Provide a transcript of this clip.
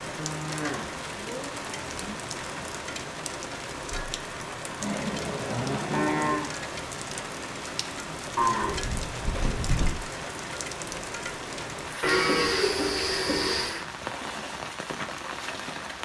(no speech)